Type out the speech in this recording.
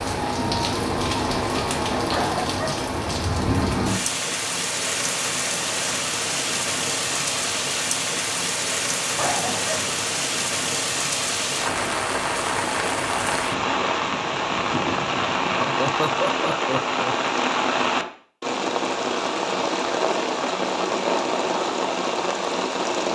(no speech)